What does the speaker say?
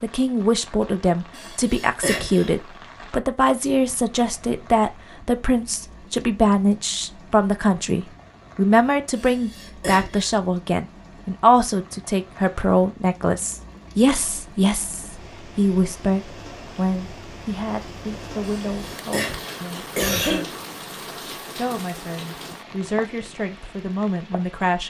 The king wished both of them to be executed, but the vizier suggested that the prince should be banished from the country. Remember to bring back the shovel again, and also to take her pearl necklace. Yes, yes, he whispered when he had reached the window open. Go, my friend. Reserve your strength for the moment when the crash